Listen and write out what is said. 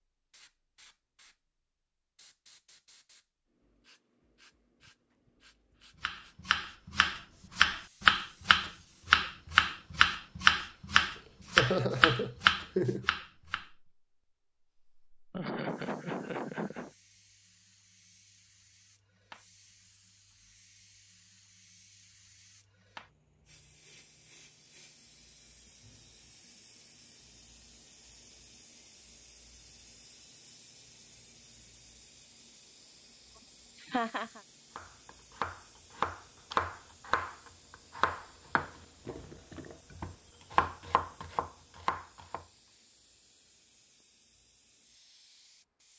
(no speech)